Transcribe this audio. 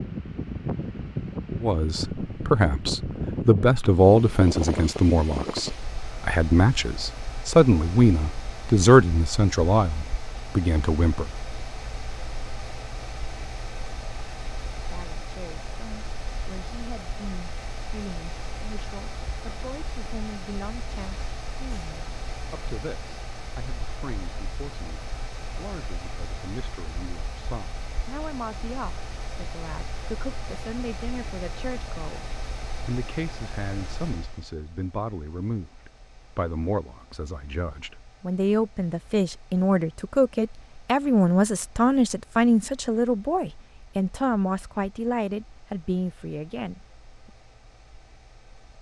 Was, perhaps, the best of all defenses against the Morlocks. I had matches. Suddenly Weena, deserting the central aisle, began to whimper. That is very strange. When he had been feeling neutral, the boy to whom it belonged kept seeing it. Up to this, I had refrained from forcing it, largely because of the mystery on the other side. Now I must be off, said the lad, to cook the Sunday dinner for the church girls. And the cases had, in some instances, been bodily removed, by the Morlocks, as I judged. When they opened the fish in order to cook it, everyone was astonished at finding such a little boy, and Tom was quite delighted at being free again.